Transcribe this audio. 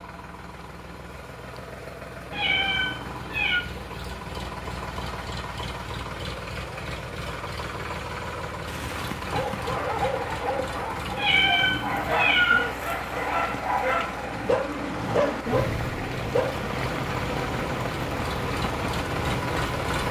(no speech)